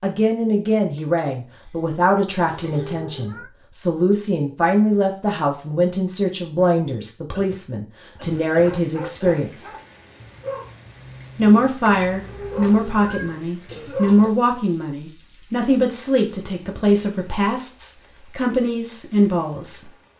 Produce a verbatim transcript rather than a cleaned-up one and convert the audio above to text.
Again and again he rang, but without attracting attention. So Lucian finally left the house and went in search of Blinders, the policeman, to narrate his experience. No more fire, no more pocket money, no more walking money, nothing but sleep to take the place of repasts, companies, and balls.